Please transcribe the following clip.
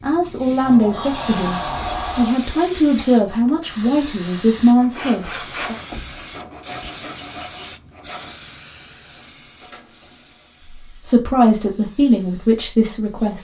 As Orlando questioned him, I had time to observe how much whiter was this man's head. Surprised at the feeling with which this request